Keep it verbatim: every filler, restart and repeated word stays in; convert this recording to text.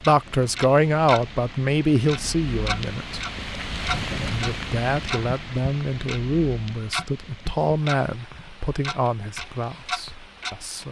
Doctor's going out, but maybe he'll see you in a minute. And with that, he led them into a room where stood a tall man, putting on his gloves.